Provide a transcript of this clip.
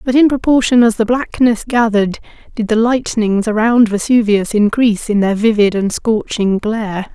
But in proportion as the blackness gathered, did the lightnings around Vesuvius increase in their vivid and scorching glare.